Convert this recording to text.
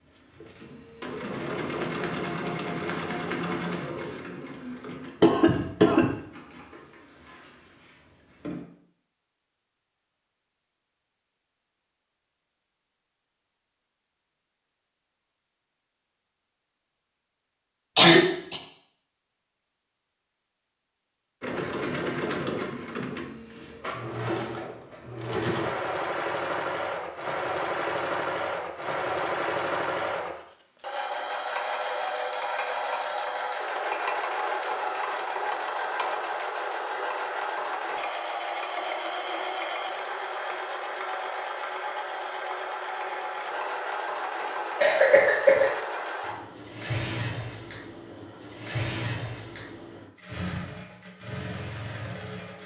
(no speech)